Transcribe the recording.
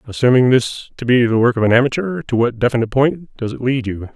Assuming this to be the work of an amateur, to what definite point does it lead you?